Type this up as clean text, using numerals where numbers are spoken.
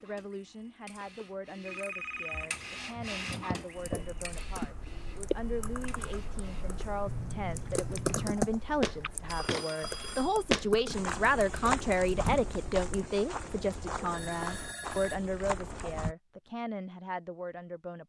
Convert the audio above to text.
The Revolution had the word under Robespierre. The Canon had the word under Bonaparte. It was under Louis XVIII and Charles X that it was the turn of intelligence to have the word. The whole situation was rather contrary to etiquette, don't you think? Suggested Conrad. Word under Robespierre. The Canon had the word under Bonaparte.